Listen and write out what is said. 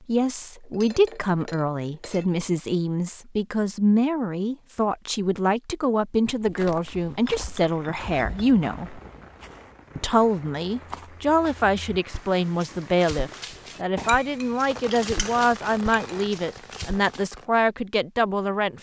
"Yes, we did come early," said Mrs. Eames, "because Mary thought she would like to go up into the girls' room and just settle her hair, you know. Told me, Jolliffe should explain was the bailiff, that if I didn't like it as it was, I might leave it, and that the squire could get double the rent